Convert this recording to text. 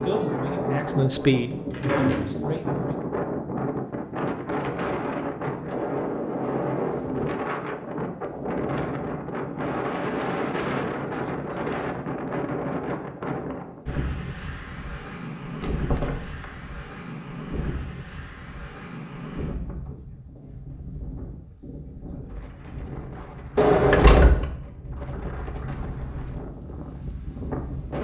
Still moving at maximum speed. Straight line.